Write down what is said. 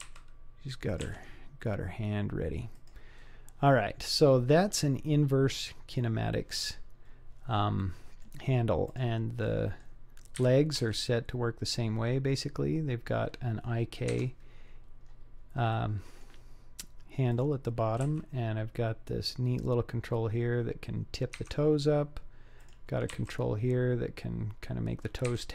She's got her hand ready. All right, so that's an inverse kinematics handle, and the legs are set to work the same way. Basically, they've got an IK handle at the bottom, and I've got this neat little control here that can tip the toes up. Got a control here that can kind of make the toes